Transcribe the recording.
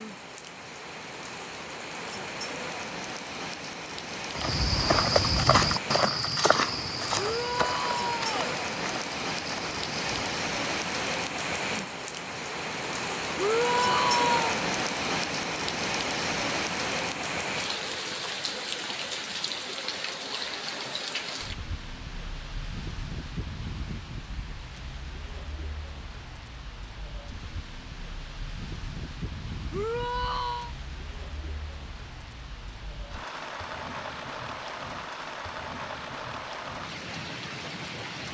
(no speech)